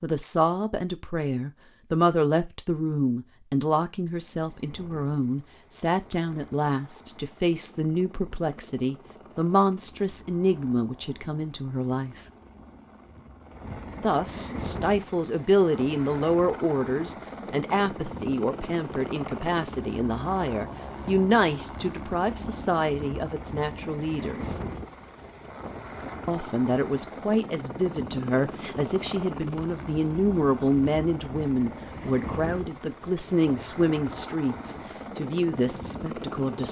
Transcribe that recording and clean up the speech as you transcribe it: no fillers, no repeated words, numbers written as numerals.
With a sob and a prayer the mother left the room, and locking herself into her own, sat down at last to face the new perplexity, the monstrous enigma which had come into her life. Thus stifled ability in the lower orders, and apathy or pampered incapacity in the higher, unite to deprive society of its natural leaders. Often that it was quite as vivid to her as if she had been one of the innumerable men and women who had crowded the glistening, swimming streets to view this spectacle of destruction.